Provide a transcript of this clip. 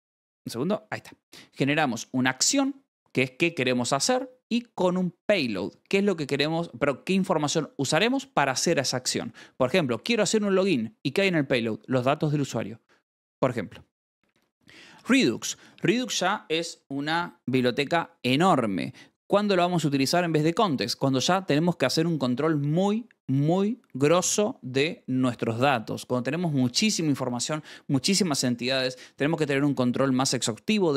Un segundo, ahí está. Generamos una acción, que es qué queremos hacer, y con un payload, qué es lo que queremos, pero qué información usaremos para hacer esa acción. Por ejemplo, quiero hacer un login, ¿y qué hay en el payload? Los datos del usuario. Por ejemplo, Redux. Redux ya es una biblioteca enorme. ¿Cuándo lo vamos a utilizar en vez de context? Cuando ya tenemos que hacer un control muy grosso de nuestros datos. Cuando tenemos muchísima información, muchísimas entidades, tenemos que tener un control más exhaustivo